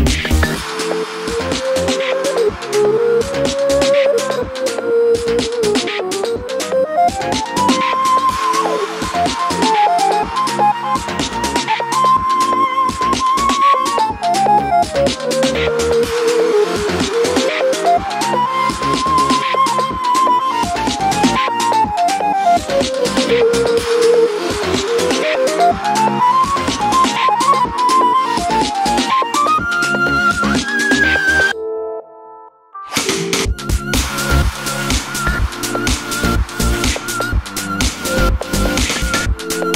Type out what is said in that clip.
(no speech)